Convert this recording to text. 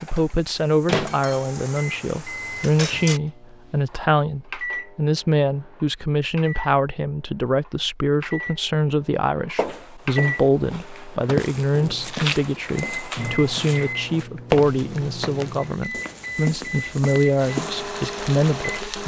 the Pope had sent over to Ireland a nuncio, Rinuccini, an Italian, and this man, whose commission empowered him to direct the spiritual concerns of the Irish, was emboldened by their ignorance and bigotry to assume the chief authority in the civil government. And familiarities is commendable